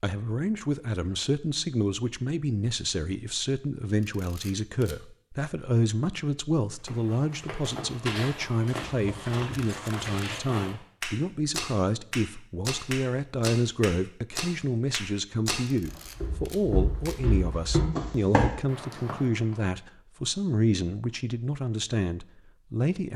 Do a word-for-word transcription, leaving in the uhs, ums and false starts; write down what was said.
I have arranged with Adam certain signals which may be necessary if certain eventualities occur. Baffin owes much of its wealth to the large deposits of the rare china clay found in it from time to time. Do not be surprised if, whilst we are at Diana's Grove, occasional messages come to you. For all, or any of us, Neil had come to the conclusion that, for some reason which he did not understand, Lady